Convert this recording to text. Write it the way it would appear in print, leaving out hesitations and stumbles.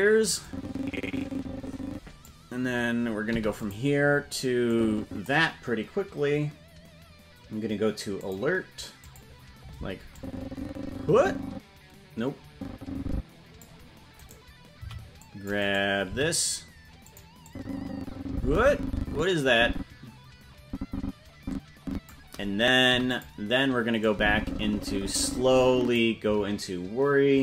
And then we're going to go from here to that pretty quickly. I'm going to go to alert. Like, what? Nope. Grab this. What? What is that? And then we're going to go back into slowly go into worry.